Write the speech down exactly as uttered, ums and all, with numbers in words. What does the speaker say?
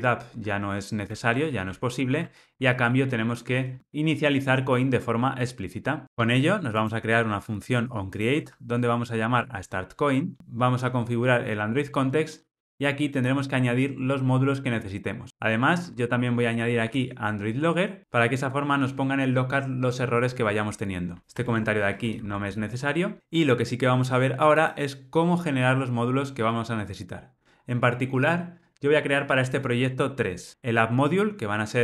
dApp ya no es necesario, ya no es posible, y a cambio tenemos que inicializar Coin de forma explícita. Con ello nos vamos a crear una función onCreate donde vamos a llamar a startCoin, vamos a configurar el Android Context y aquí tendremos que añadir los módulos que necesitemos. Además, yo también voy a añadir aquí Android Logger para que de esa forma nos ponga en el logcard los errores que vayamos teniendo. Este comentario de aquí no me es necesario y lo que sí que vamos a ver ahora es cómo generar los módulos que vamos a necesitar. En particular, yo voy a crear para este proyecto tres. El App Module, que van a ser